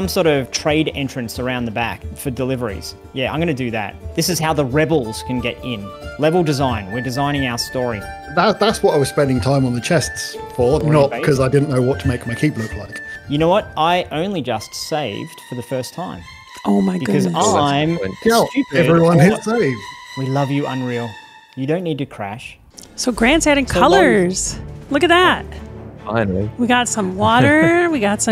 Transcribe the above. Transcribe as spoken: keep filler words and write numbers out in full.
Some sort of trade entrance around the back for deliveries. Yeah, I'm going to do that. This is how the rebels can get in. Level design. We're designing our story. That, that's what I was spending time on the chests for, story not because I didn't know what to make my keep look like. You know what? I only just saved for the first time. Oh my because goodness. Because I'm oh, stupid. Everyone hit save. We love you, Unreal. You don't need to crash. So Grant's adding so colors. Look at that. Finally. We got some water. We got some